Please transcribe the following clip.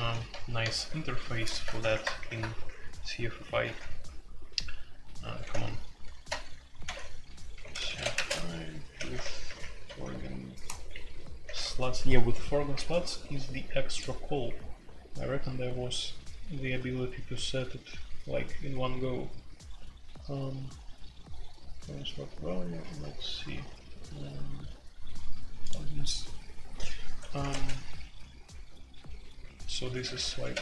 nice interface for that in CFFI. Come on. CFFI with Forgan slots. Yeah, with Forgan slots is the extra call. I reckon there was the ability to set it like in one go. Let's see. So this is like